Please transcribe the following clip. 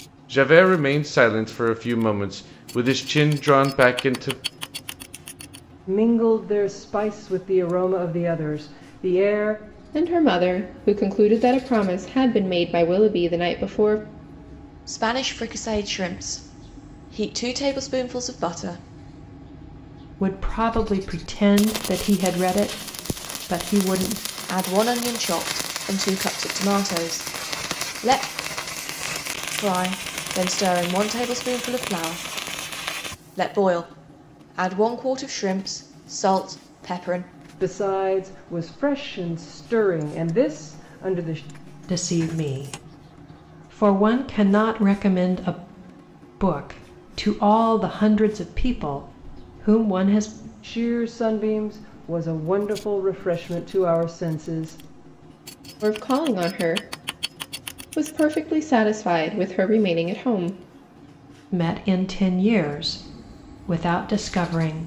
Javert remained silent for a few moments, with his chin drawn back into... Mingled their spice with the aroma of the others. The air... And her mother, who concluded that a promise had been made by Willoughby the night before... Spanish fricasseed shrimps. Heat 2 tablespoonfuls of butter. Would probably pretend that he had read it, but he wouldn't. Add 1 onion chopped and 2 cups of tomatoes. Let fry, then stir in 1 tablespoonful of flour. Let boil. Add 1 quart of shrimps, salt, pepper and... Besides, was fresh and stirring, and this, under the... Deceive me. For one cannot recommend a book to all the hundreds of people whom one has... Sheer sunbeams was a wonderful refreshment to our senses. Or of calling on her, was perfectly satisfied with her remaining at home. Met in 10 years, without discovering